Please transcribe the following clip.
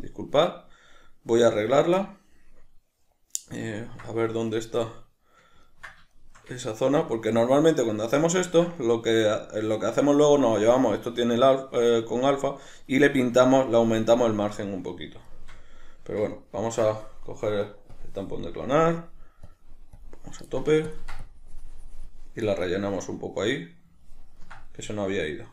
Disculpad, voy a arreglarla. A ver dónde está esa zona, porque normalmente cuando hacemos esto, lo que hacemos luego nos llevamos, esto tiene con alfa, y le pintamos, le aumentamos el margen un poquito. Pero bueno, vamos a coger el tampón de clonar, vamos a tope y la rellenamos un poco ahí, que se nos había ido.